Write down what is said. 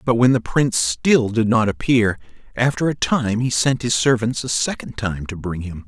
But when the prince still did not appear, after a time he sent his servants a second time to bring him.